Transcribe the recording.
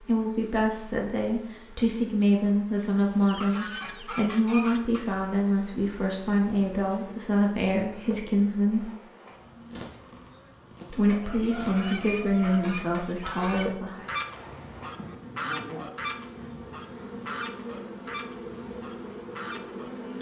It will be best, said they, to seek Mabon, the son of Modron, and he will not be found unless we first find Eadel, the son of Eir, his kinsman. When it pleased him, he could bring himself as tall as the height.